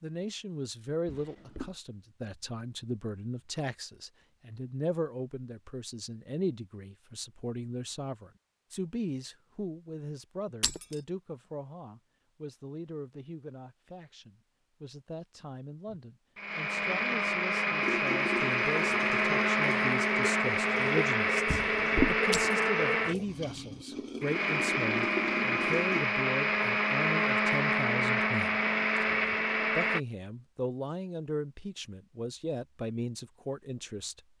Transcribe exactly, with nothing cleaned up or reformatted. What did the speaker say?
The nation was very little accustomed at that time to the burden of taxes, and had never opened their purses in any degree for supporting their sovereign. Soubise, who, with his brother, the Duke of Rohan, was the leader of the Huguenot faction, was at that time in London, and strongly solicited Charles to embrace the protection of these distressed religionists. It consisted of eighty vessels, great and small, and carried aboard an army of ten thousand men. Buckingham, though lying under impeachment, was yet, by means of court interest,